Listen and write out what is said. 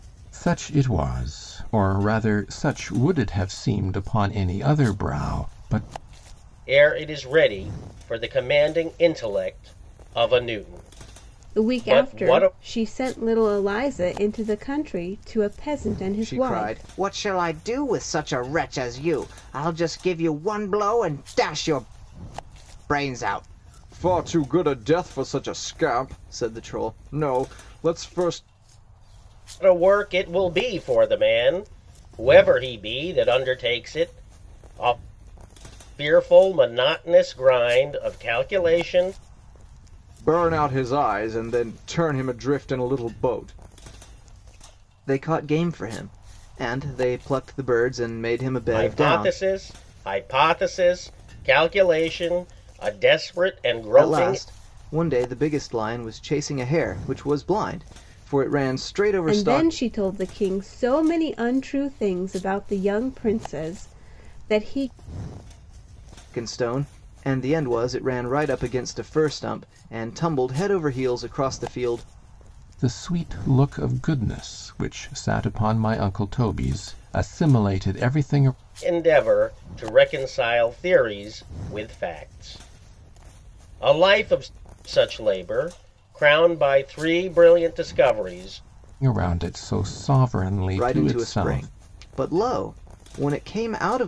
Such it was, or rather such would it have seemed upon any other brow, but ere it is ready for the commanding intellect of a Newton. The week after, she sent little Eliza into the country to a peasant and his wife. She cried, "What shall I do with such a wretch as you? I'll just give you one blow and dash your brains out." "Far too good a death for such a scamp," said the Troll. "No, let's first..." What a work it will be for the man, whoever he be that undertakes it, a fearful, monotonous grind of calculation. Burn out his eyes, and then turn him adrift in a little boat. They caught game for him, and they plucked the birds and made him a bed of down. Hypothesis, calculation, a desperate and groping... At last, one day the biggest lion was chasing a hare, which was blind, for it ran straight over stock. And then she told the king so many untrue things about the young princes that he... Stone, and the end was it ran right up against a fir stump and tumbled head over heels across the field. The sweet look of goodness which sat upon my Uncle Toby's assimilated everything. Endeavor to reconcile theories with facts. A life of such labor, crowned by 3 brilliant discoveries, around it so sovereignly right to into itself. A spring. But lo, when it came out of